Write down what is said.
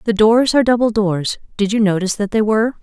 The doors are double doors. Did you notice that they were?